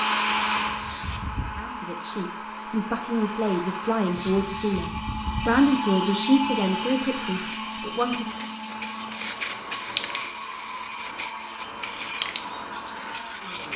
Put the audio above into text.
Out of its sheath, and Buckingham's blade was flying towards the ceiling. Brandon saw it would sheathed again so quickly that one could...